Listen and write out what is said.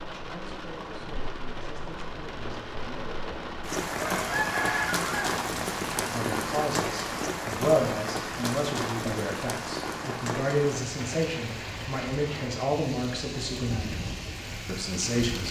As well as in lesser degree by their effects. If regarded as a sensation, my image has all the marks of the supernatural. For sensations,